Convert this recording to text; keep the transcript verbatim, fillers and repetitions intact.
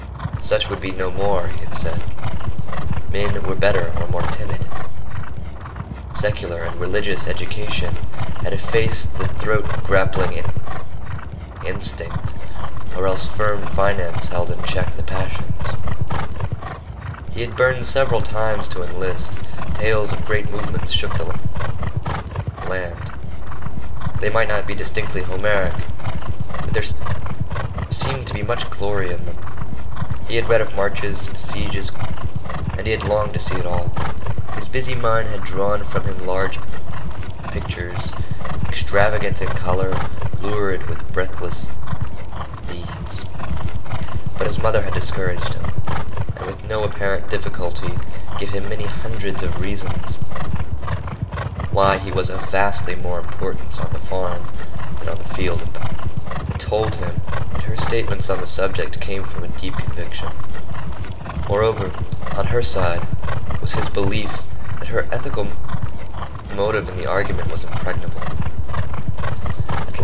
Such would be no more, he had said. Men were better or more timid. Secular and religious education had effaced the throat-grappling in instinct, or else firm finance held in check the passions. He had burned several times to enlist. Tales of great movements shook the land. They might not be distinctly Homeric, but there seemed to be much glory in them. He had read of marches, sieges, and he had longed to see it all. His busy mind had drawn from him large pictures, extravagant in color, lurid with breathless deeds. But his mother had discouraged him, and with no apparent difficulty gave him many hundreds of reasons why he was of vastly more importance on the farm than on the field of battle. It told him that her statements on the subject came from a deep conviction. Moreover, on her side, was his belief that her ethical motive in the argument was impregnable.